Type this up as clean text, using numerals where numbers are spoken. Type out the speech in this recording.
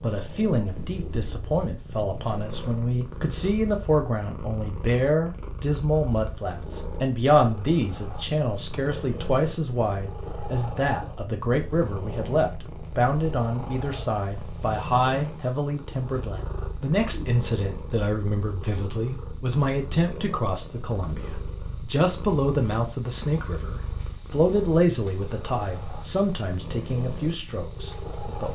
But a feeling of deep disappointment fell upon us when we could see in the foreground only bare, dismal mudflats, and beyond these a channel scarcely twice as wide as that of the great river we had left, bounded on either side by high, heavily timbered land. The next incident that I remember vividly was my attempt to cross the Columbia. Just below the mouth of the Snake River, floated lazily with the tide, sometimes taking a few strokes,